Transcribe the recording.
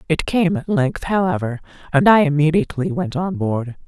It came at length, however, and I immediately went on board.